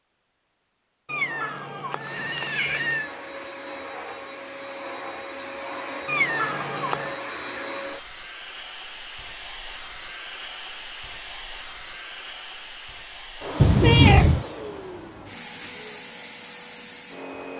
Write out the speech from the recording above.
(no speech)